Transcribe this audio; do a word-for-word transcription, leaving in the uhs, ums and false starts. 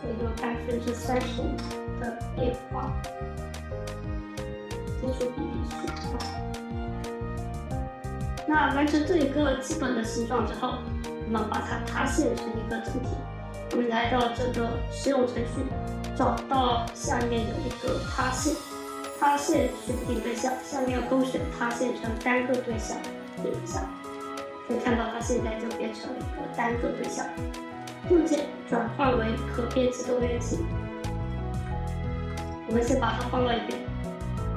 这个百分之三十五的变化，接触比例数。那完成这一个基本的形状之后，我们把它塌陷成一个整体。我们来到这个使用程序，找到下面有一个塌陷，塌陷选定对象，下面要勾选塌陷成单个对象，点一下，可以看到它现在就变成了一个单个对象。右键转换为可编辑多边形，我们先把它放到一边。